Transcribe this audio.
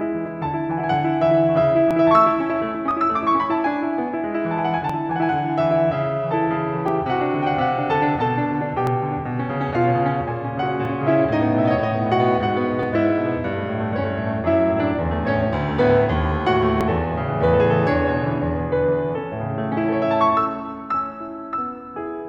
(no speech)